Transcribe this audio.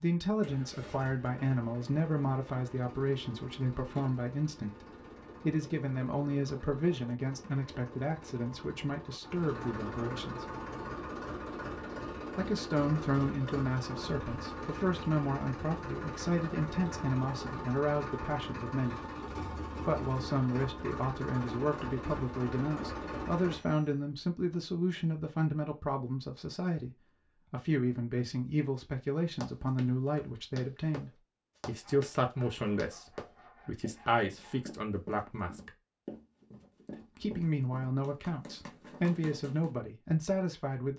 The intelligence acquired by animals never modifies the operations which they perform by instinct. It is given them only as a provision against unexpected accidents which might disturb these operations. Like a stone thrown into a mass of serpents, the first memoir on property excited intense animosity and aroused the passions of many. But while some wished the author and his work to be publicly denounced, others found in them simply the solution of the fundamental problems of society, a few even basing evil speculations upon the new light which they had obtained. He still sat motionless, with his eyes fixed on the black mask, keeping meanwhile no accounts, envious of nobody, and satisfied with